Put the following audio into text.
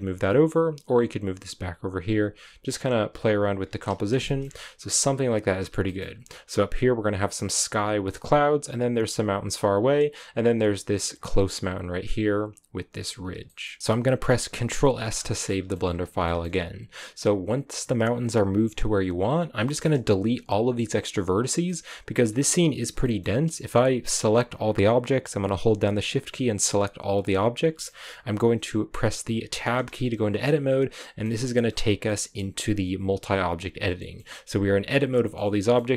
move that over, or you could move this back over here, just kind of play around with the composition. So something like that is pretty good. So up here, we're going to have some sky with clouds, and then there's some mountains far away, and then there's this close mountain right here with this ridge. So I'm going to press Ctrl+S to save the Blender file again. So once the mountains are moved to where you want, I'm just going to delete all of these extra vertices because this scene is pretty dense. If I select all the objects, I'm going to hold down the Shift key and select all the objects. I'm going to press the Tab key to go into edit mode, and this is going to take us into the multi-object editing. So we are in edit mode of all these objects.